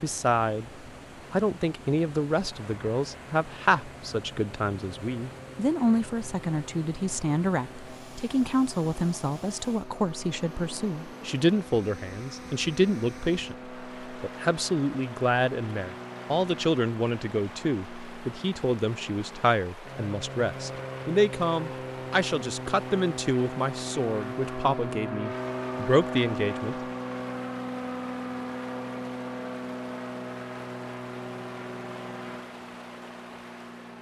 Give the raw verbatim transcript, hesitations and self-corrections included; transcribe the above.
Besides, I don't think any of the rest of the girls have half such good times as we. Then only for a second or two did he stand erect, taking counsel with himself as to what course he should pursue. She didn't fold her hands, and she didn't look patient, but absolutely glad and merry. All the children wanted to go too, but he told them she was tired and must rest. When they come, I shall just cut them in two with my sword, which Papa gave me. He broke the engagement.